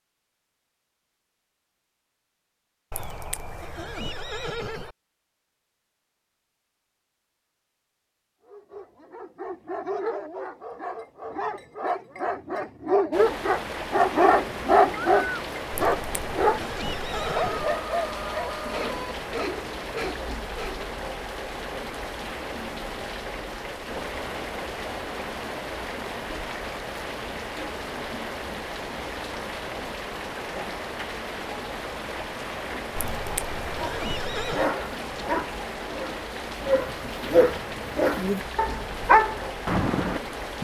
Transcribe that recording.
(no speech)